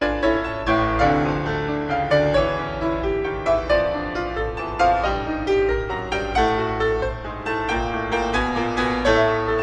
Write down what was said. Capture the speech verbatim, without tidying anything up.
(no speech)